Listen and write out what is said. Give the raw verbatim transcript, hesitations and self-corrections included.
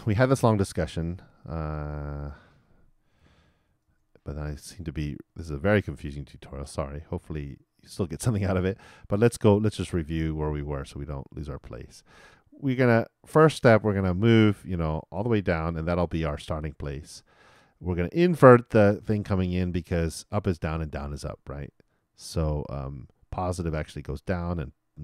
we had this long discussion, uh, but I seem to be, this is a very confusing tutorial. Sorry. Hopefully you still get something out of it, but let's go, let's just review where we were so we don't lose our place. We're going to, first step, we're going to move, you know, all the way down, and that'll be our starting place. We're going to invert the thing coming in because up is down and down is up, right? So um, positive actually goes down and